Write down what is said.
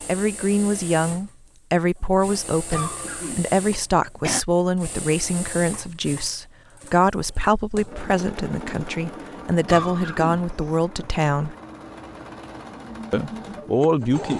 Every green was young, every pore was open, and every stalk was swollen with the racing currents of juice. God was palpably present in the country, and the devil had gone with the world to town. All beauty